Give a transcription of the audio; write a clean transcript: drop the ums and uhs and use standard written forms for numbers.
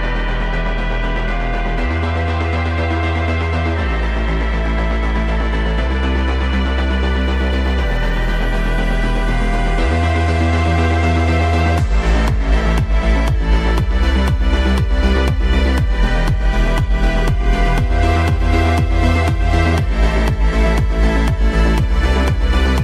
(no speech)